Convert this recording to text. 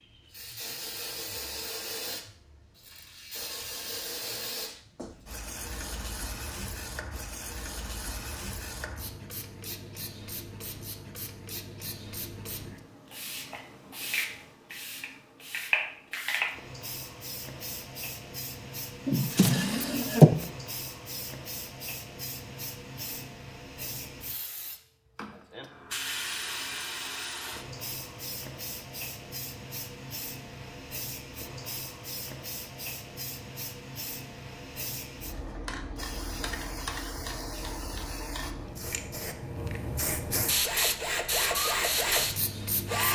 (no speech)